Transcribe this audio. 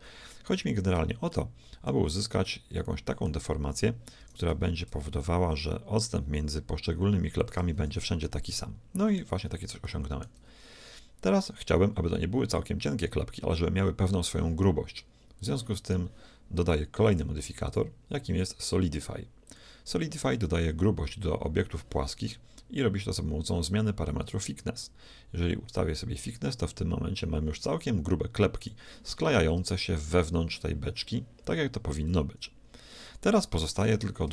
Chodzi mi generalnie o to, aby uzyskać jakąś taką deformację, która będzie powodowała, że odstęp między poszczególnymi klepkami będzie wszędzie taki sam. No i właśnie takie coś osiągnąłem. Teraz chciałbym, aby to nie były całkiem cienkie klepki, ale żeby miały pewną swoją grubość. W związku z tym dodaję kolejny modyfikator, jakim jest Solidify. Solidify dodaje grubość do obiektów płaskich i robi się to za pomocą zmiany parametru thickness. Jeżeli ustawię sobie thickness, to w tym momencie mamy już całkiem grube klepki, sklejające się wewnątrz tej beczki, tak jak to powinno być. Teraz pozostaje tylko